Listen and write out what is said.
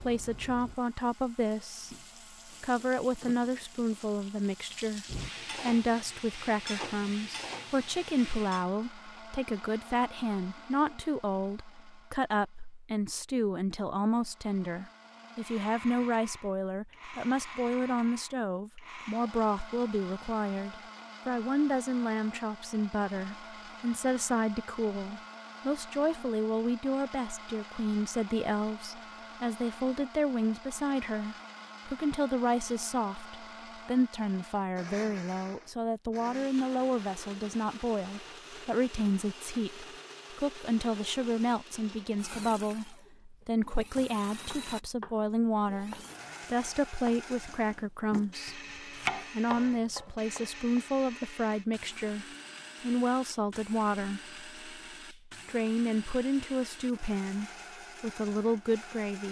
Place a chomp on top of this, cover it with another spoonful of the mixture, and dust with cracker crumbs. For chicken pulao, take a good fat hen, not too old, cut up, and stew until almost tender. If you have no rice boiler, but must boil it on the stove, more broth will be required. Fry 1 dozen lamb chops in butter, and set aside to cool. Most joyfully will we do our best, dear queen, said the elves, as they folded their wings beside her. Cook until the rice is soft, then turn the fire very low, so that the water in the lower vessel does not boil, but retains its heat. Cook until the sugar melts and begins to bubble. Then quickly add 2 cups of boiling water. Dust a plate with cracker crumbs, and on this place a spoonful of the fried mixture in well-salted water. Drain and put into a stew pan with a little good gravy.